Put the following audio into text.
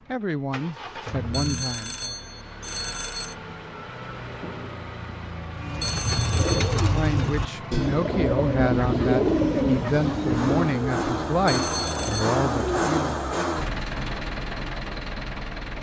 Everyone, at one time behind which Pinocchio had on that eventful morning of his life, were all but few.